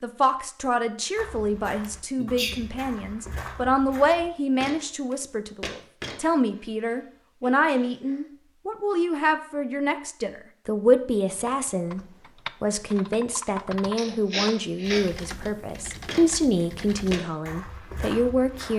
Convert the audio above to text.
The fox trotted cheerfully by his two big companions, but on the way he managed to whisper to the wolf, "Tell me, Peter, when I am eaten, what will you have for your next dinner?" The would-be assassin was convinced that the man who warned you knew of his purpose. It seems to me, continued Holland, that your work here